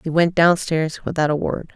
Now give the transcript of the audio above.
He went downstairs without a word.